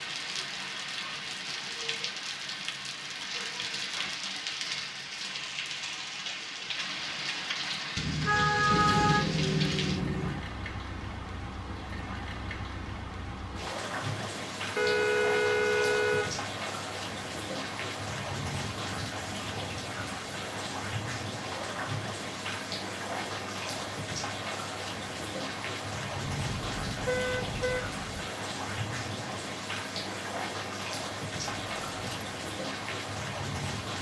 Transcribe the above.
(no speech)